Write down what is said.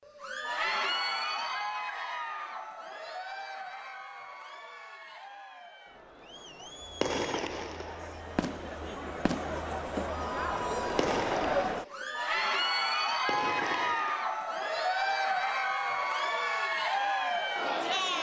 (no speech)